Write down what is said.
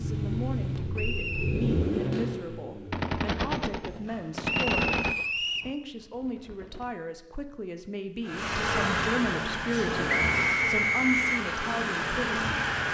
In the morning degraded, mean, and miserable, an object of men's scorn, anxious only to retire as quickly as may be to some German obscurity, some unseen Italian privity.